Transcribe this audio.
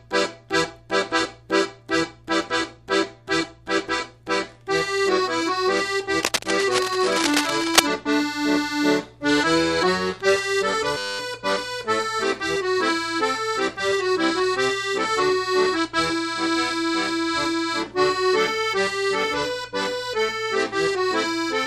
(no speech)